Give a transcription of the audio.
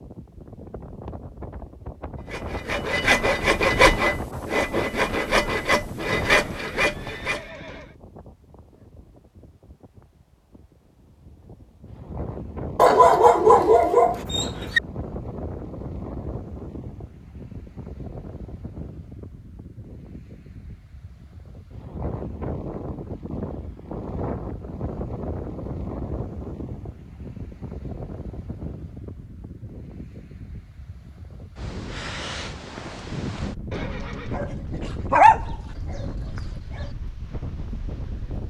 (no speech)